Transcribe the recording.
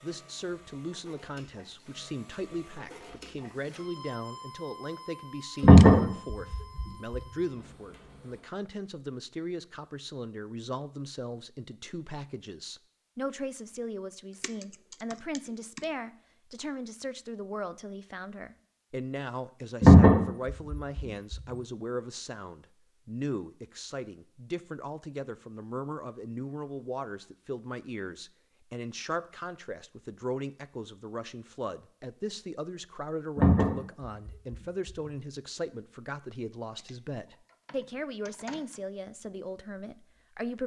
This served to loosen the contents, which seemed tightly packed, but came gradually down until at length they could be seen and drawn forth. Melek drew them forth, and the contents of the mysterious copper cylinder resolved themselves into 2 packages. No trace of Celia was to be seen, and the prince, in despair, determined to search through the world till he found her. And now, as I sat with the rifle in my hands, I was aware of a sound. New, exciting, different altogether from the murmur of innumerable waters that filled my ears, and in sharp contrast with the droning echoes of the rushing flood. At this the others crowded around to look on, and Featherstone in his excitement forgot that he had lost his bet. "Take care what you are saying, Celia," said the old hermit. "Are you